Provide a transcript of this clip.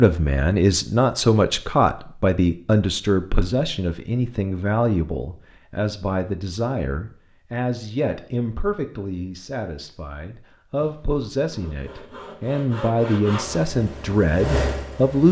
of man is not so much caught by the undisturbed possession of anything valuable as by the desire, as yet imperfectly satisfied, of possessing it, and by the incessant dread of losing